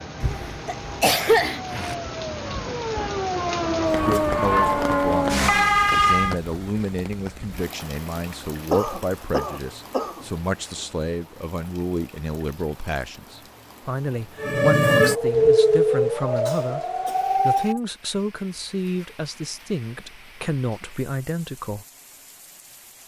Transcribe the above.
Aimed at illuminating with conviction a mind so warped by prejudice, so much the slave of unruly and illiberal passions. Finally, one next thing is different from another. The things so conceived as distinct cannot be identical.